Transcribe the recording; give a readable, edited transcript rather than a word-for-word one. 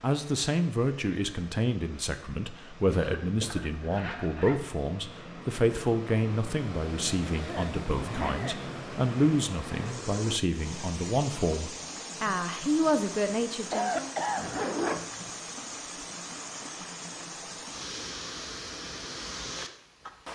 As the same virtue is contained in the sacrament, whether administered in one or both forms, the faithful gain nothing by receiving under both kinds, and lose nothing by receiving under one form. He was a good-natured gentleman.